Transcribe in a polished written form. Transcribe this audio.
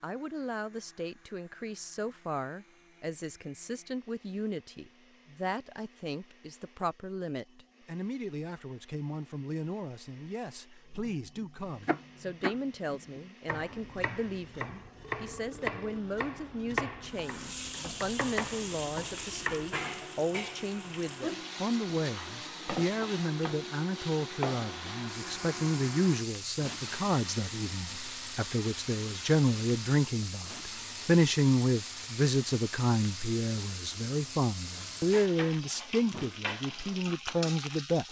I would allow the state to increase so far as is consistent with unity. That, I think, is the proper limit. And immediately afterwards came one from Leonora saying, yes, please, do come. So Damon tells me, and I can quite believe him, he says that when modes of music change, the fundamental laws of the state always change with them. On the way, Pierre remembered that Anatole Kurágin was expecting the usual set for cards that evening, after which there was generally a drinking bout, finishing with visits of a kind Pierre was very fond of, clearly and distinctively repeating the terms of the bet.